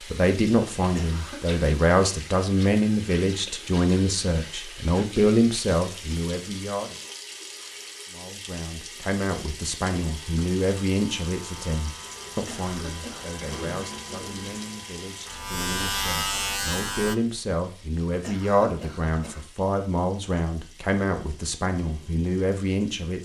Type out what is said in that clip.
But they did not find him, though they roused 12 men in the village to join in the search, and old Bill himself, who knew every yard of miles round, came out with the spaniel, who knew every inch of its attend. Not find him, though they roused 12 men in the village to join in the search, and old Bill himself, who knew every yard of the ground for 5 miles round, came out with the spaniel, who knew every inch of its